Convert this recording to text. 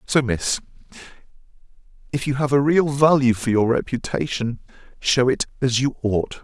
So, miss, if you have a real value for your reputation, show it as you ought.